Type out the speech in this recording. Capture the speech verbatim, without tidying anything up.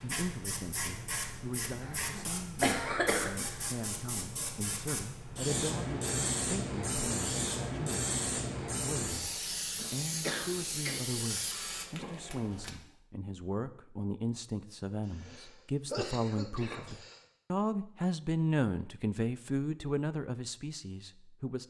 Inconsistency, who was dying for some reason, Sam Common inserted that a dog was distinctly words, and two or three other words. Mister Swainson, in his work on the instincts of animals, gives the following proof of it. A dog has been known to convey food to another of his species who was